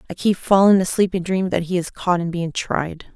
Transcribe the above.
I keep falling asleep and dream that he is caught and being tried.